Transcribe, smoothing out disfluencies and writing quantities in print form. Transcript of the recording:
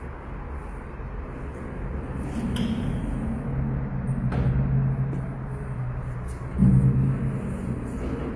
(no speech)